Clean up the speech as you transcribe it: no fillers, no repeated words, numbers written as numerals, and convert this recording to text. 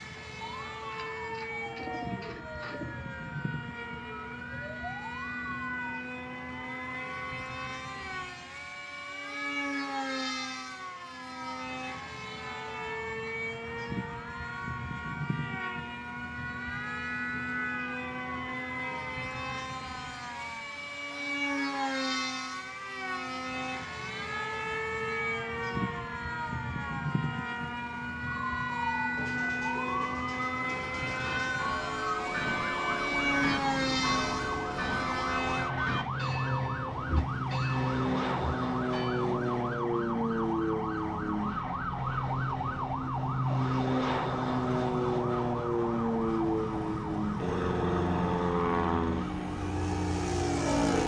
(no speech)